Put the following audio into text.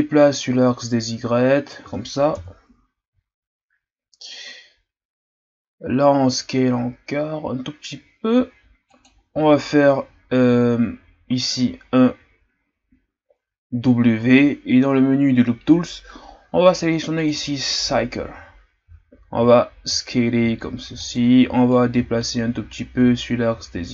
déplace sur l'axe des Y, comme ça. Là on scale encore un tout petit peu. On va faire ici un W et dans le menu de Loop Tools, on va sélectionner ici Cycle. On va scaler comme ceci, on va déplacer un tout petit peu sur l'axe des